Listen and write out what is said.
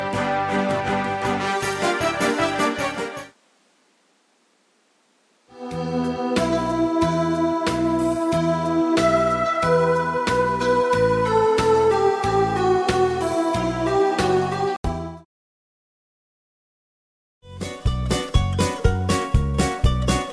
(no speech)